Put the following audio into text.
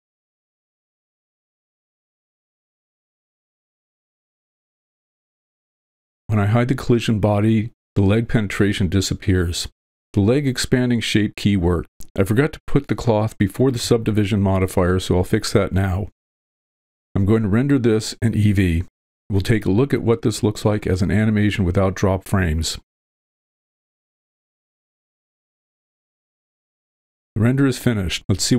When I hide the collision body, the leg penetration disappears. The leg expanding shape key worked. I forgot to put the cloth before the subdivision modifier, so I'll fix that now. I'm going to render this in EV. We'll take a look at what this looks like as an animation without drop frames. The render is finished. Let's see